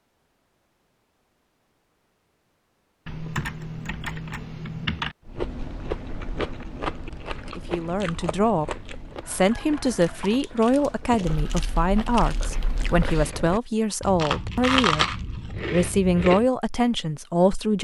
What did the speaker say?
If he learned to draw, sent him to the Free Royal Academy of Fine Arts when he was 12 years old per year, receiving royal attentions all through